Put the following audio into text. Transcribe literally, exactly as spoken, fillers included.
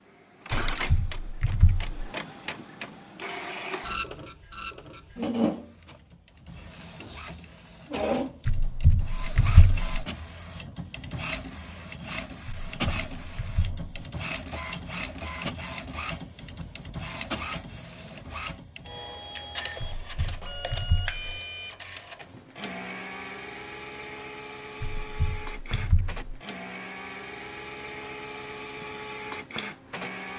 (no speech)